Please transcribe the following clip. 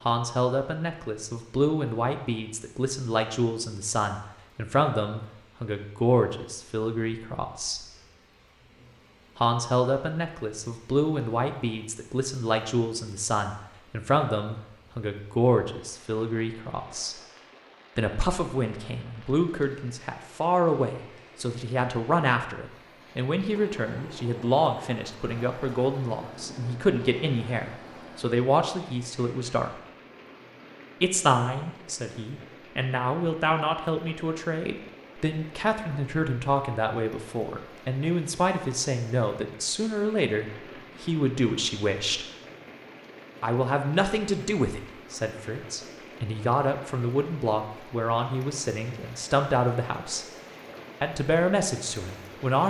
Hans held up a necklace of blue and white beads that glistened like jewels in the sun. In front of them hung a gorgeous filigree cross. Hans held up a necklace of blue and white beads that glistened like jewels in the sun. In front of them hung a gorgeous filigree cross. Then a puff of wind came and blew Curdken's hat far away, so that he had to run after it. And when he returned, she had long finished putting up her golden locks, and he couldn't get any hair. So they watched the geese till it was dark. "It's thine," said he, "and now wilt thou not help me to a trade?" Then Catherine had heard him talk in that way before, and knew in spite of his saying no that sooner or later he would do as she wished. "I will have nothing to do with it," said Fritz, and he got up from the wooden block whereon he was sitting and stumped out of the house. "And to bear a message to him, when our